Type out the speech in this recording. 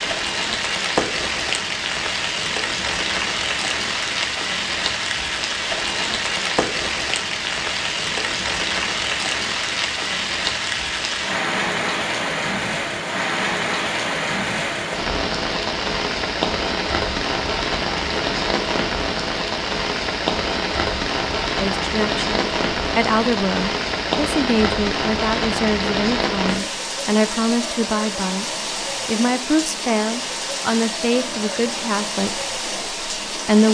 At Alderborough, this engagement without reserves of any kind, and I promise to abide by it. If my proofs fail, on the faith of a good Catholic, and the